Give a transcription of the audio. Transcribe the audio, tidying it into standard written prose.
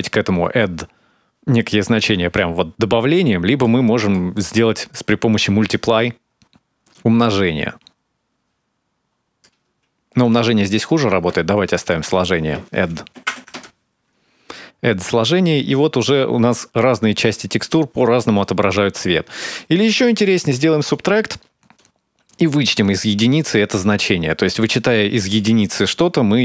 к этому add некие значения прям вот добавлением, либо мы можем сделать при помощи multiply умножение. Но умножение здесь хуже работает. Давайте оставим сложение add. Add сложение, и вот уже у нас разные части текстур по-разному отображают цвет. Или еще интереснее, сделаем subtract и вычтем из единицы это значение. То есть, вычитая из единицы что-то, мы